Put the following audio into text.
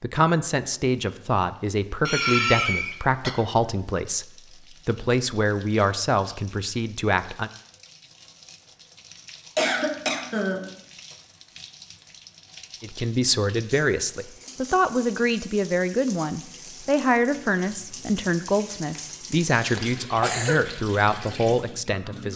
The common-sense stage of thought is a perfectly definite, practical halting place, the place where we ourselves can proceed to act It can be sorted variously. The thought was agreed to be a very good one. They hired a furnace and turned goldsmiths. These attributes are inert throughout the whole extent of physics.